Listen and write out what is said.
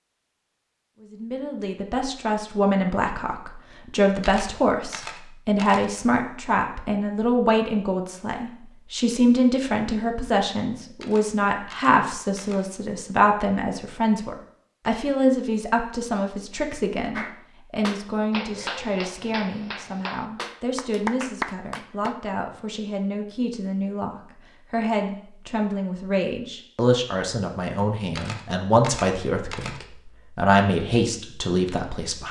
was admittedly the best-dressed woman in Black Hawk, drove the best horse, and had a smart trap and a little white and gold sleigh. She seemed indifferent to her possessions, was not half so solicitous about them as her friends were. I feel as if he's up to some of his tricks again, and is going to try to scare me somehow. There stood Mrs. Cutter, locked out, for she had no key to the new lock, her head trembling with rage. Hellish arson of my own hand, and once by the earthquake, and I made haste to leave that place behind.